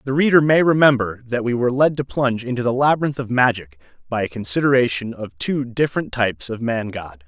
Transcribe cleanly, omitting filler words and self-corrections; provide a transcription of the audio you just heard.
The reader may remember that we were led to plunge into the labyrinth of magic by a consideration of two different types of man-god.